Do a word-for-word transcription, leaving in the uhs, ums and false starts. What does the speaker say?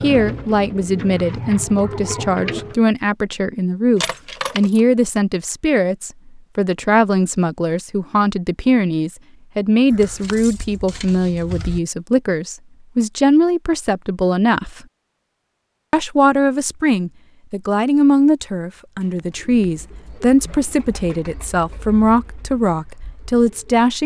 Here, light was admitted and smoke discharged through an aperture in the roof, and here the scent of spirits, for the traveling smugglers who haunted the Pyrenees had made this rude people familiar with the use of liquors, was generally perceptible enough. Fresh water of a spring that gliding among the turf under the trees thence precipitated itself from rock to rock till its dashing